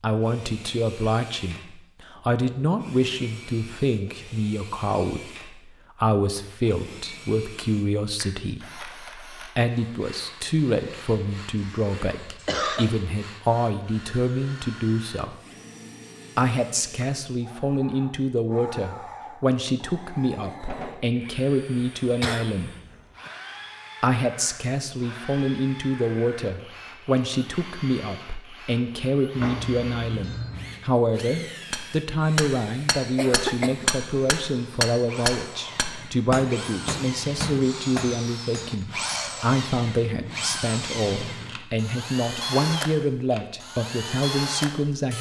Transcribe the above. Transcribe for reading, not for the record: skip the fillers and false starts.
I wanted to oblige him. I did not wish him to think me a coward. I was filled with curiosity, and it was too late for me to draw back, even had I determined to do so. I had scarcely fallen into the water when she took me up and carried me to an island. I had scarcely fallen into the water when she took me up and carried me to an island. However, the time arrived that we were to make preparation for our voyage, to buy the goods necessary to the undertaking. I found they had spent all, and had not 1 dirham left of the 1,000 sequins I